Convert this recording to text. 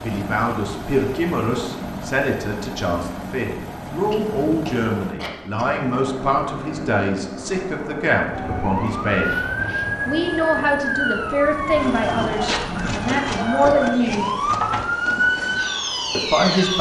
Filibaldus Pircimolus, senator to Charles V, ruled all Germany, lying most part of his days sick of the gout upon his bed. We know how to do the fair thing by others, and that is more than you. But by his